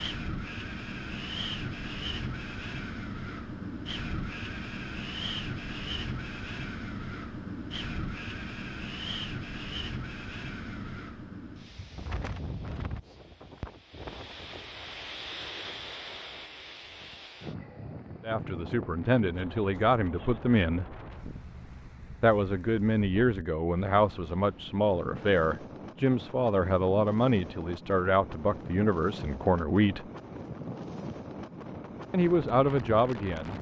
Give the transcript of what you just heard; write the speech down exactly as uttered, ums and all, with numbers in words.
After the superintendent until he got him to put them in. That was a good many years ago when the house was a much smaller affair. Jim's father had a lot of money till he started out to buck the universe and corner wheat. And he was out of a job again,